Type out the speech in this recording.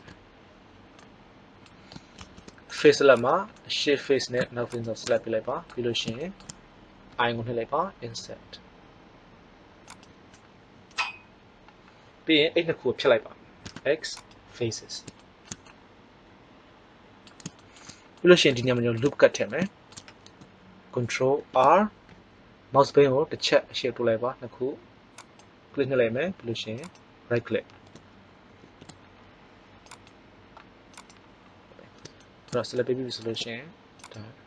face လက်မှာ shift face နဲ့နောက် face ကို select ပေးလိုက်ပါပြီးလို့ရှိရင် icon ကိုနှိပ်လိုက်ပါ insert ပြီးရင်အဲ့နှစ်ခုကိုဖြတ်လိုက်ပါ x faces ပြီးလို့ရှိရင်ဒီနေရာမှာကျွန်တော် loop cut ထည့်မယ် control r mouse button ကိုတစ်ချက်အရှေ့တိုးလိုက်ပါနှစ်ခု click နှိပ်လိုက်မယ်ပြီးလို့ရှိရင် right click အဲ့တော့ select ပေးပြီဆိုလို့ရှိရင်ဒါ